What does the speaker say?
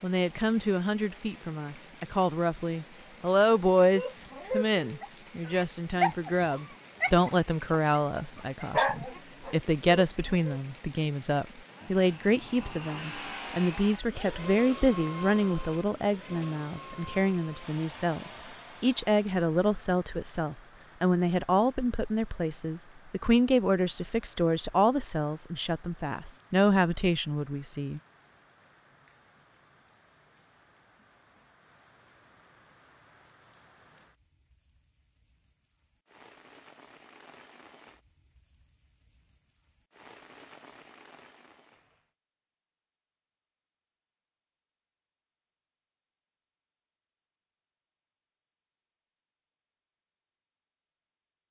When they had come to 100 feet from us, I called roughly, "Hello, boys. Come in. You're just in time for grub." "Don't let them corral us," I cautioned. "If they get us between them, the game is up." We laid great heaps of them, and the bees were kept very busy running with the little eggs in their mouths and carrying them into the new cells. Each egg had a little cell to itself, and when they had all been put in their places, the queen gave orders to fix doors to all the cells and shut them fast. No habitation would we see.